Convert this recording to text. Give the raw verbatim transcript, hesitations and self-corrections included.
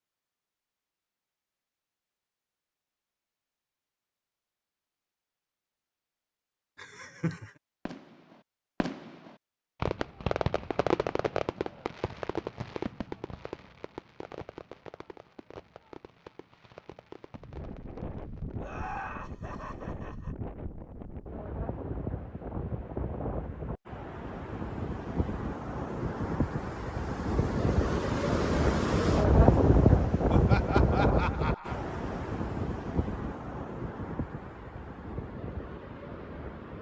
(no speech)